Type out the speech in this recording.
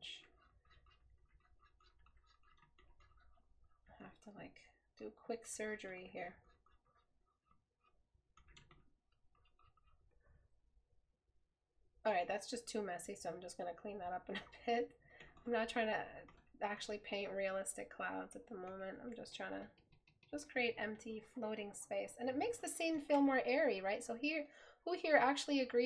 I have to like do a quick surgery here. All right, that's just too messy, so I'm just gonna clean that up in a bit. I'm not trying to actually paint realistic clouds at the moment. I'm just trying to create empty floating space, and it makes the scene feel more airy, right? So here, who here actually agrees